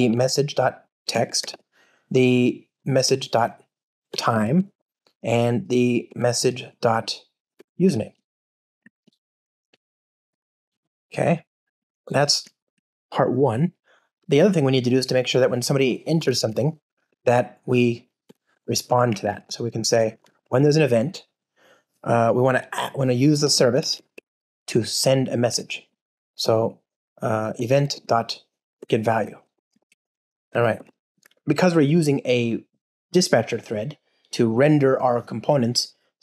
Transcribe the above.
message.text, the message.time, and the message.username. Okay, that's part one. The other thing we need to do is to make sure that when somebody enters something, that we respond to that. So we can say, when there's an event, we want to use the service to send a message. So event.getValue. All right. Because we're using a dispatcher thread to render our components